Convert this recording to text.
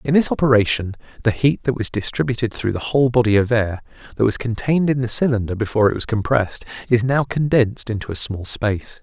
In this operation, the heat that was distributed through the whole body of air that was contained in the cylinder before it was compressed is now condensed into a small space.